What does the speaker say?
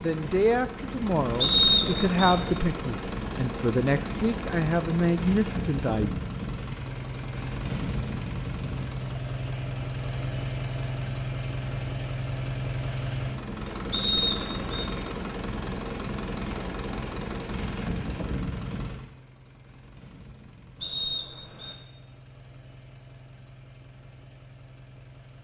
Then day after tomorrow, we could have the picnic. And for the next week, I have a magnificent idea.